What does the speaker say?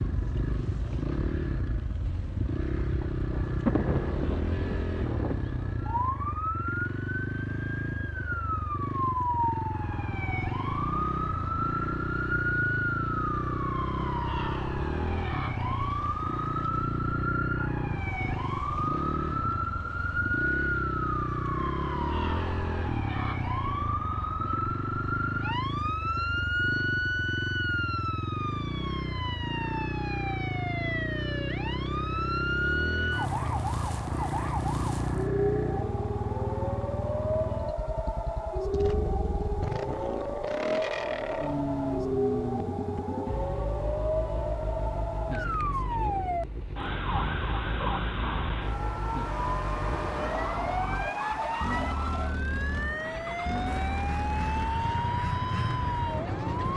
(no speech)